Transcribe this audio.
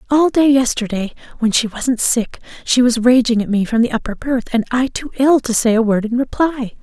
All day yesterday, when she wasn't sick, she was raging at me from the upper berth, and I too ill to say a word in reply.